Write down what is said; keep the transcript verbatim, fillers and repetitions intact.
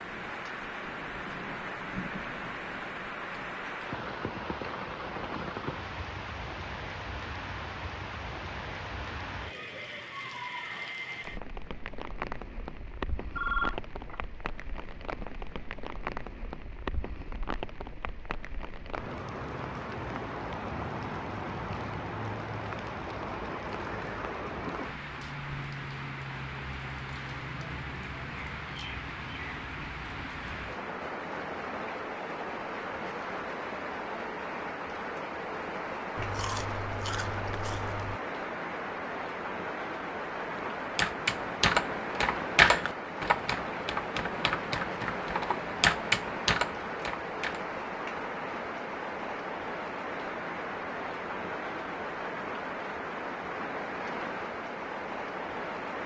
(no speech)